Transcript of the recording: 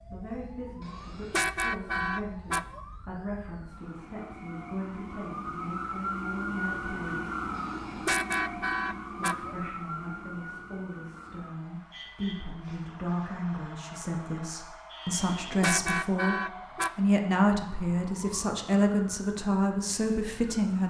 The very business to which the poet invented had reference to the steps he was going to take to make her ordinary place. The expression on her face always stern, deepened into dark anger as she said this, in such dress before, and yet now it appeared as if such elegance of attire was so befitting her